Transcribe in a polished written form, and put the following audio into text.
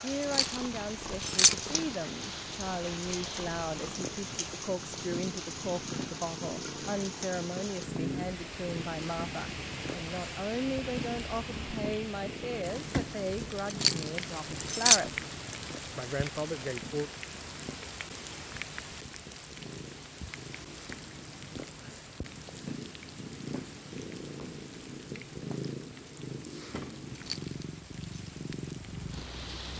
Here I come downstairs so you can see them. Charlie moves loud as he pushes the corkscrew into the cork of the bottle, unceremoniously handed to him by Martha. And not only they don't offer to pay my fares, but they grudge me a drop of claret. My grandfather gave port.